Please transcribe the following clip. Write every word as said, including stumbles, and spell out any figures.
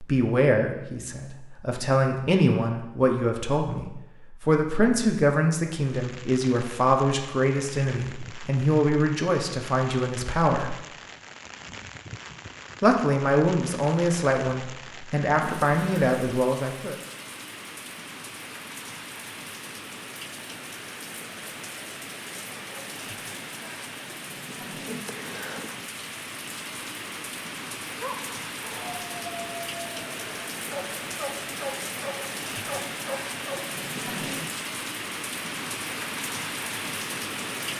"Beware," he said, "of telling anyone what you have told me, for the prince who governs the kingdom is your father's greatest enemy, and he will be rejoiced to find you in his power." Luckily, my wound was only a slight one, and after binding it up as well as I could,